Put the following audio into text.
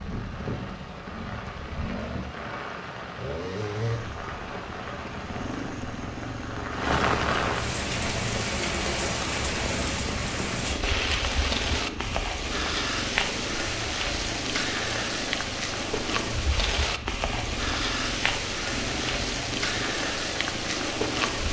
(no speech)